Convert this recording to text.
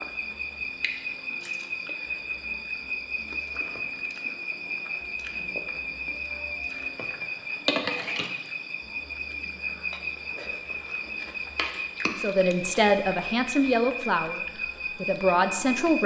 So that instead of a handsome yellow flower with a broad central